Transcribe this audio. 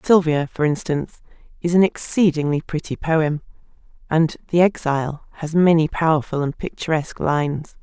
Sylvia, for instance, is an exceedingly pretty poem, and The Exile has many powerful and picturesque lines.